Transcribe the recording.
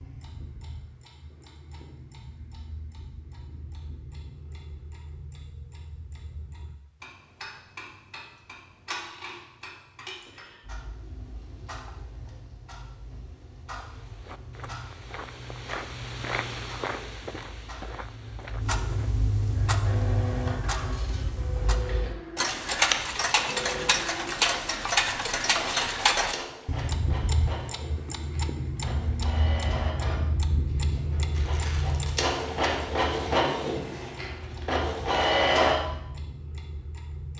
(no speech)